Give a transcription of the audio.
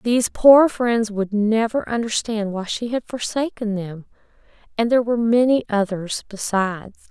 These poor friends would never understand why she had forsaken them, and there were many others besides.